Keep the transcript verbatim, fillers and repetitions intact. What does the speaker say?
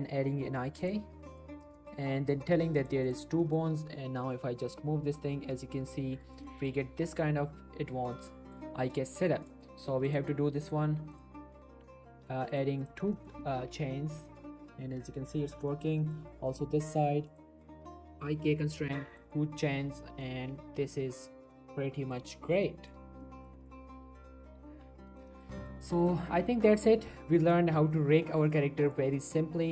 and adding an I K, and then telling that there is two bonds. And now if I just move this thing, as you can see, we get this kind of advanced I K setup. So we have to do this one, uh, adding two uh, chains, and as you can see, it's working. Also this side, I K constraint, two chains, and this is pretty much great. So I think that's it. We learned how to rig our character very simply.